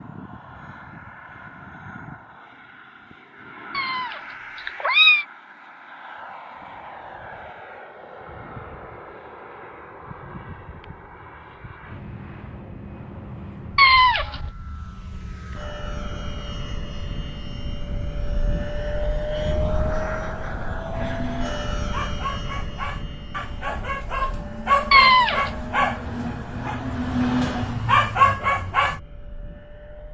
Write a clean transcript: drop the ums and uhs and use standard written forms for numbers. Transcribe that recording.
(no speech)